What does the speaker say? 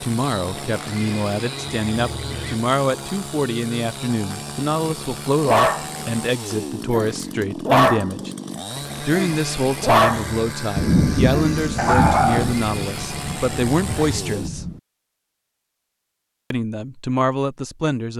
Tomorrow, Captain Nemo added, standing up, tomorrow at 2:40 in the afternoon, the Nautilus will float off and exit the Torres Strait undamaged. During this whole time of low tide, the islanders lived near the Nautilus, but they weren't boisterous, inviting them to marvel at the splendors